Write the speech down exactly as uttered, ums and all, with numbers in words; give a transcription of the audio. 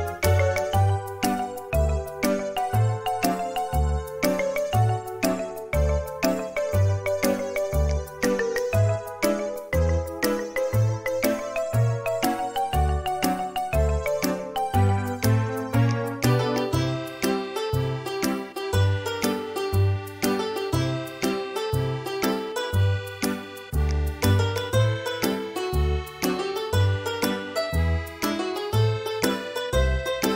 (no speech)